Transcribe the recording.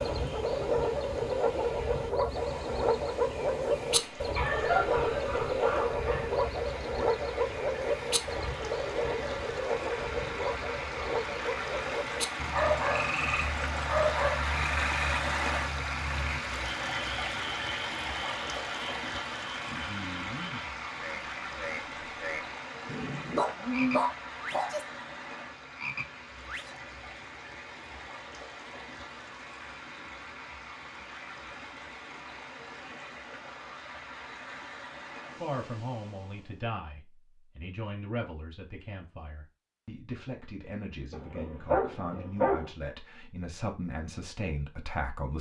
Far from home only to die, and he joined the revelers at the campfire. The deflected energies of the Gamecock found a new outlet in a sudden and sustained attack on the